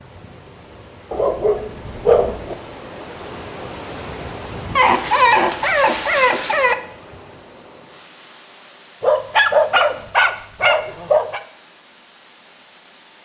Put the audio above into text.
(no speech)